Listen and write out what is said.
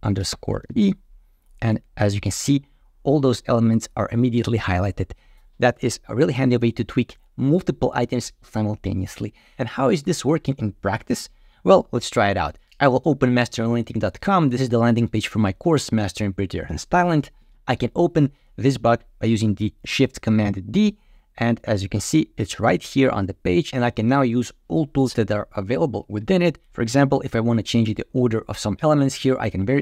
underscore E. And as you can see, all those elements are immediately highlighted. That is a really handy way to tweak multiple items simultaneously. And how is this working in practice? Well, let's try it out. I will open masteringlinting.com. This is the landing page for my course, Mastering Prettier and Styling. I can open this bug by using the Shift Command D. And as you can see, it's right here on the page, and I can now use all tools that are available within it. For example, if I want to change the order of some elements here, I can very